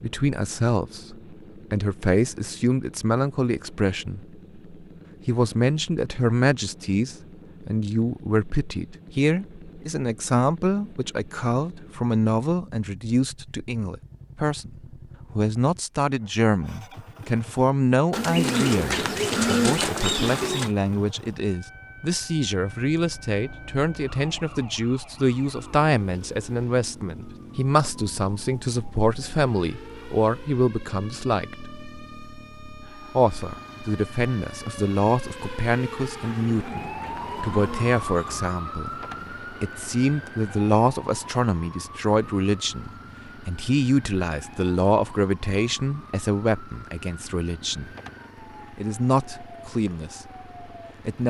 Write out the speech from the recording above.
between ourselves, and her face assumed its melancholy expression. He was mentioned at Her Majesty's, and you were pitied. Here is an example which I culled from a novel and reduced to English. A person who has not studied German can form no idea of what a perplexing language it is. This seizure of real estate turned the attention of the Jews to the use of diamonds as an investment. He must do something to support his family, or he will become disliked. Author to the defenders of the laws of Copernicus and Newton. To Voltaire, for example, it seemed that the laws of astronomy destroyed religion, and he utilized the law of gravitation as a weapon against religion. It is not cleanness. It